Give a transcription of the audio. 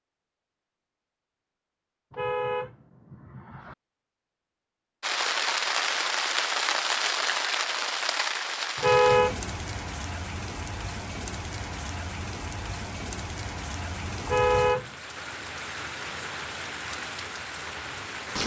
(no speech)